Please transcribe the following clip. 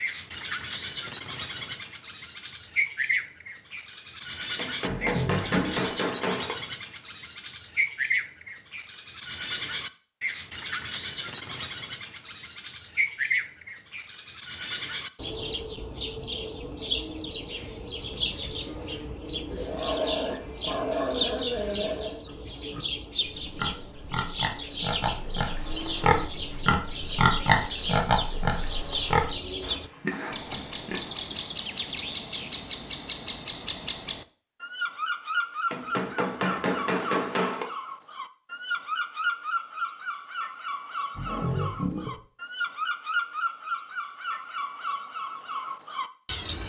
(no speech)